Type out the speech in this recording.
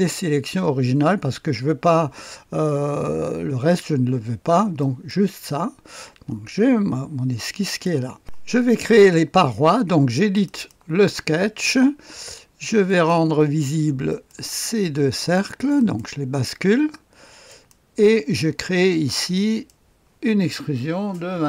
des sélections originales parce que je veux pas le reste, je ne le veux pas, donc juste ça. Donc j'ai mon esquisse qui est là. Je vais créer les parois, donc j'édite le sketch, je vais rendre visible ces deux cercles, donc je les bascule et je crée ici une extrusion de